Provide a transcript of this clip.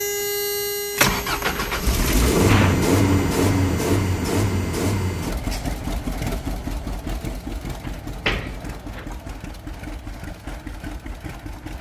(no speech)